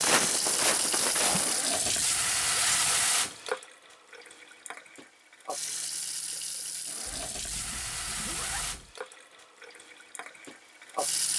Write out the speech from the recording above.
(no speech)